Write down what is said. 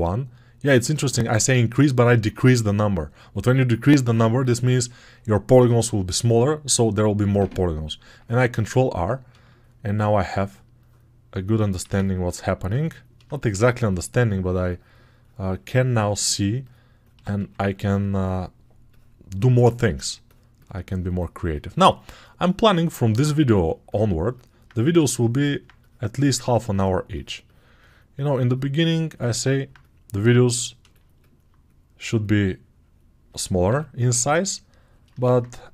1. Yeah, it's interesting. I say increase, but I decrease the number. But when you decrease the number, this means your polygons will be smaller, so there will be more polygons. And I control R, and now I have a good understanding what's happening. Not exactly understanding, but I can now see, and I can do more things. I can be more creative. Now, I'm planning from this video onward, the videos will be at least half an hour each. You know, in the beginning, I say the videos should be smaller in size, but